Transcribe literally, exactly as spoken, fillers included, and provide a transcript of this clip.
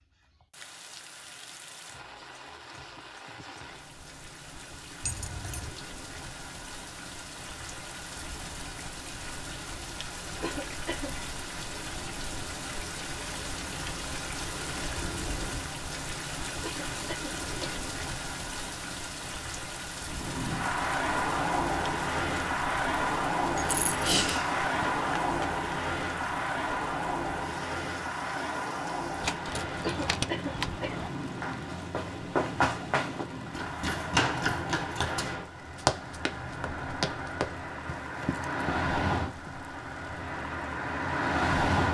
(no speech)